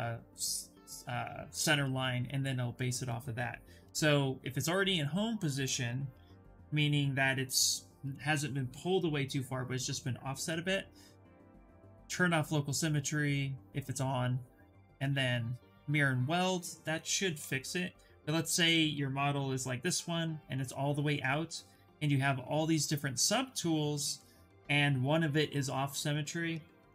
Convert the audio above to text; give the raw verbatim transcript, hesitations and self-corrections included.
uh, center line, and then it'll base it off of that. So if it's already in home position, meaning that it's hasn't been pulled away too far, but it's just been offset a bit, turn off local symmetry if it's on, and then mirror and weld. That should fix it. But let's say your model is like this one and it's all the way out, and you have all these different sub tools and one of it is off symmetry.